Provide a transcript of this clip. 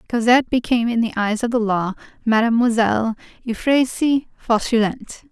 Cosette became, in the eyes of the law, Mademoiselle Euphrasie Fauchelevent.